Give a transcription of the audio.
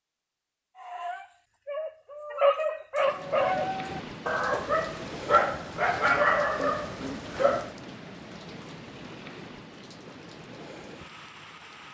(no speech)